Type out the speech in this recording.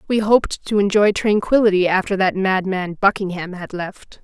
We hoped to enjoy tranquility after that madman Buckingham had left.